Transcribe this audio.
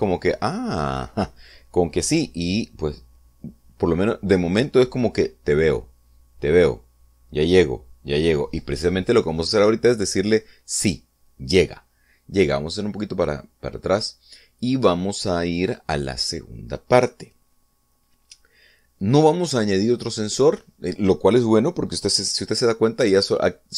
como que, con que sí, y pues por lo menos de momento es como que te veo, ya llego, y precisamente lo que vamos a hacer ahorita es decirle sí, llega, vamos a hacer un poquito para atrás y vamos a ir a la segunda parte. No vamos a añadir otro sensor, lo cual es bueno porque si usted se da cuenta ya